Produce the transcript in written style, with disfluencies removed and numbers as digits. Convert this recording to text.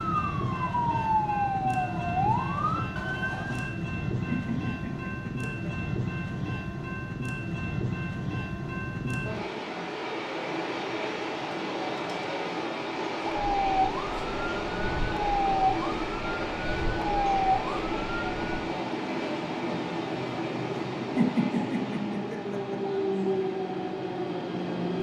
(no speech)